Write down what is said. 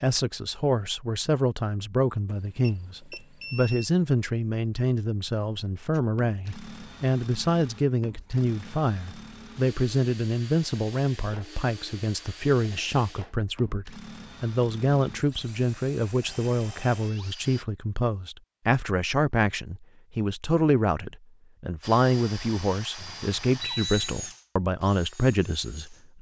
Essex's horse were several times broken by the king's; but his infantry maintained themselves in firm array, and besides giving a continued fire, they presented an invincible rampart of pikes against the furious shock of Prince Rupert, and those gallant troops of gentry of which the royal cavalry was chiefly composed. After a sharp action, he was totally routed, and flying with a few horse, escaped to Bristol, or by honest prejudices